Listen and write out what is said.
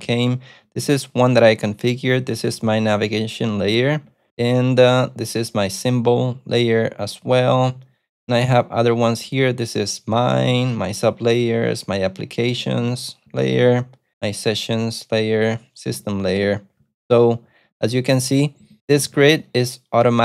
came. This is one that I configured. This is my navigation layer. And this is my symbol layer as well. And I have other ones here. This is mine, my sub layers, my applications layer, my sessions layer, system layer. So as you can see, this grid is automatic.